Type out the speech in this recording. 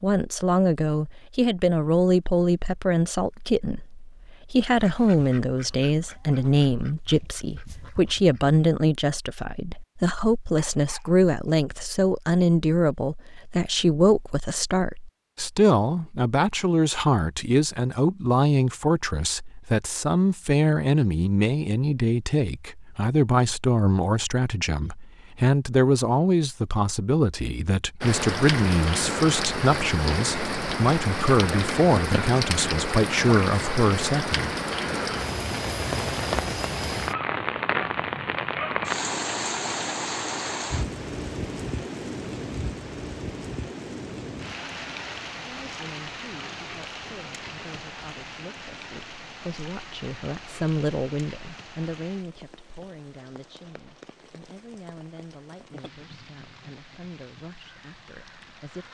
Once, long ago, he had been a roly-poly pepper and salt kitten. He had a home in those days, and a name, Gypsy, which he abundantly justified. The hopelessness grew at length so unendurable that she woke with a start. Still, a bachelor's heart is an outlying fortress that some fair enemy may any day take, either by storm or stratagem, and there was always the possibility that Mr. Bridmain's first nuptials might occur before the Countess was quite sure of her second. Was watching her at some little window, and the rain kept pouring down the chimney, and every now and then the lightning burst out and the thunder rushed after it, as if